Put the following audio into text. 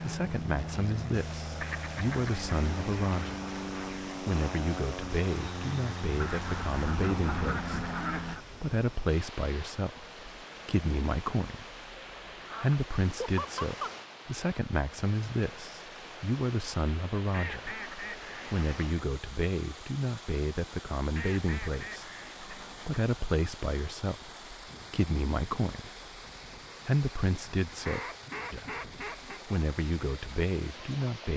The second maxim is this: you are the son of a Raja. Whenever you go to bathe, do not bathe at the common bathing place, but at a place by yourself. Give me my coin. And the prince did so. The second maxim is this: you are the son of a Raja. Whenever you go to bathe, do not bathe at the common bathing place, but at a place by yourself. Give me my coin. And the prince did so. Whenever you go to bathe, do not bathe